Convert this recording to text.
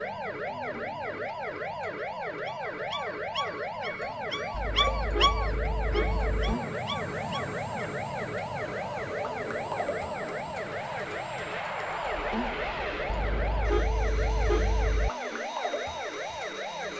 (no speech)